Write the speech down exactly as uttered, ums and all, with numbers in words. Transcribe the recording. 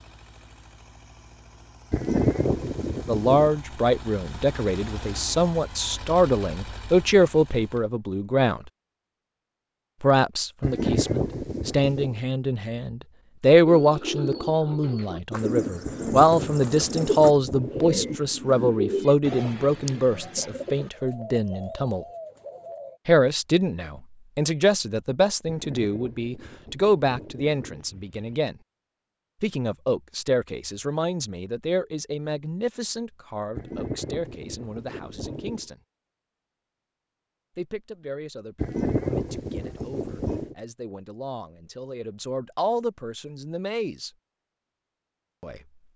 The large, bright room decorated with a somewhat startling, though cheerful paper of a blue ground. Perhaps from the casement, standing hand in hand, they were watching the calm moonlight on the river, while from the distant halls the boisterous revelry floated in broken bursts of faint-heard din and tumult. Harris didn't know, and suggested that the best thing to do would be to go back to the entrance and begin again. Speaking of oak staircases reminds me that there is a magnificent carved oak staircase in one of the houses in Kingston. They picked up various other people and wanted to get it over as they went along until they had absorbed all the persons in the maze. Boy,